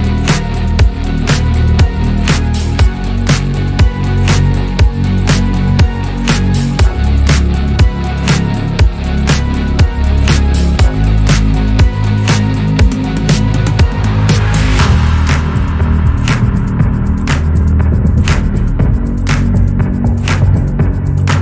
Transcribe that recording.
(no speech)